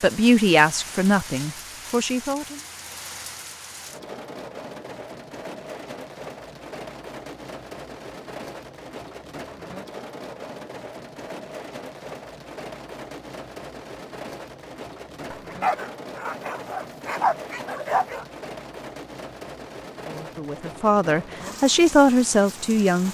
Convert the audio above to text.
But Beauty asked for nothing, for she thought him. With her father, as she thought herself too young